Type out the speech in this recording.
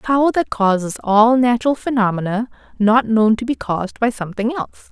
Power that causes all natural phenomena not known to be caused by something else.